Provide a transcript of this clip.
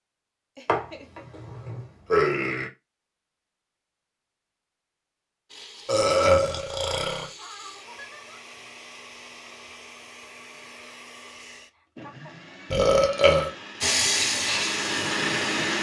(no speech)